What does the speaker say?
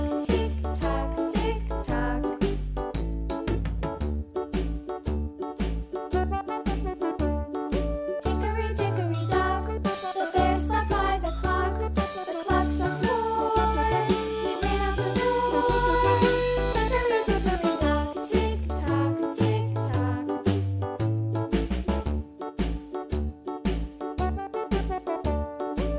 (no speech)